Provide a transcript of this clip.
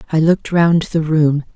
I looked round the room.